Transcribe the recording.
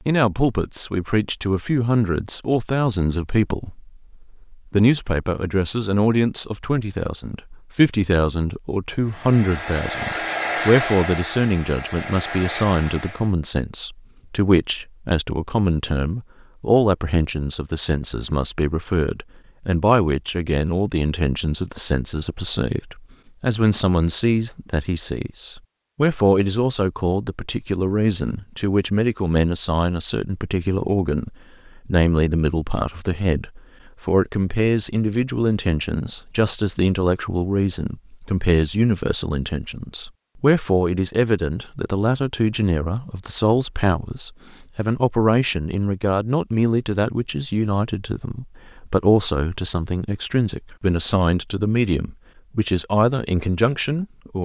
In our pulpits, we preach to a few hundreds or thousands of people. The newspaper addresses an audience of 20,000, 50,000, or 200,000. Wherefore the discerning judgment must be assigned to the common sense, to which, as to a common term, all apprehensions of the senses must be referred, and by which, again, all the intentions of the senses are perceived, as when someone sees that he sees. Wherefore it is also called the particular reason, to which medical men assign a certain particular organ, namely the middle part of the head, for it compares individual intentions, just as the intellectual reason compares universal intentions. Wherefore it is evident that the latter two genera of the soul's powers have an operation in regard not merely to that which is united to them, but also to something extrinsic, been assigned to the medium, which is either in conjunction or